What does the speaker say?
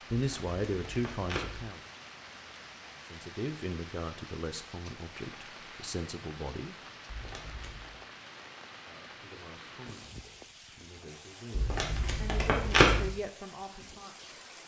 In this way, there are two kinds of power. Sensitive in regard to the less common object, the sensible body, to the most common object, universal will. And you wouldn't know who yet from opposite.